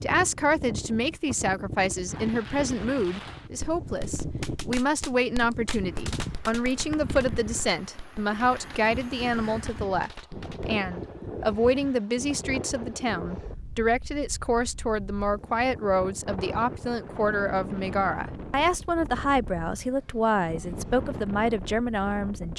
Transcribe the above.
To ask Carthage to make these sacrifices in her present mood is hopeless. We must await an opportunity. On reaching the foot of the descent, the Mahout guided the animal to the left, and, avoiding the busy streets of the town, directed its course toward the more quiet roads of the opulent quarter of Megara. I asked one of the highbrows. He looked wise and spoke of the might of German arms and